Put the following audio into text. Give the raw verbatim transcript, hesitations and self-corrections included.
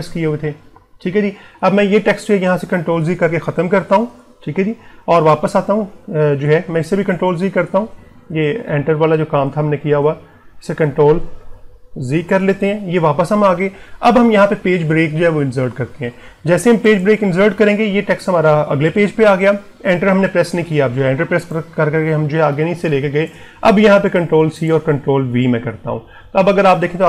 किए हुए थे। ठीक है जी, अब मैं ये टेक्स्ट जो है यहाँ से कंट्रोल जी करके ख़त्म करता हूँ। ठीक है जी, और वापस आता हूँ जो है मैं इसे भी कंट्रोल जी करता हूँ। ये एंटर वाला जो काम था हमने किया हुआ, इसे कंट्रोल जी कर लेते हैं। ये वापस हम आगे, अब हम यहाँ पे पेज ब्रेक जो है वो इंसर्ट करते हैं। जैसे हम पेज ब्रेक इंसर्ट करेंगे ये टेक्स्ट हमारा अगले पेज पे आ गया। एंटर हमने प्रेस नहीं किया, अब जो है एंटर प्रेस कर करके हम जो है आगे नहीं से लेके गए। अब यहाँ पे कंट्रोल सी और कंट्रोल वी में करता हूँ। तो अब अगर आप देखें तो